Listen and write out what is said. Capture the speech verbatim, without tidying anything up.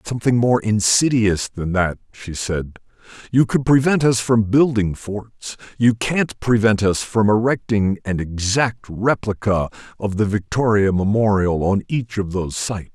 Something more insidious than that, she said. You could prevent us from building forts. You can't prevent us from erecting an exact replica of the Victoria Memorial on each of those sites.